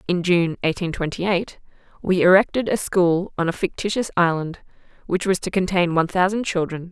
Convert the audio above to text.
In June 1828, we erected a school on a fictitious island, which was to contain 1,000 children,